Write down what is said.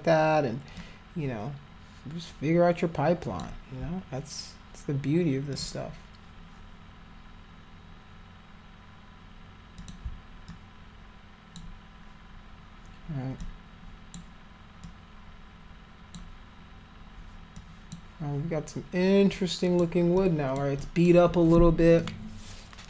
that, and you know, just figure out your pipeline. You know, that's the beauty of this stuff. All right. We've got some interesting looking wood now, right? It's beat up a little bit.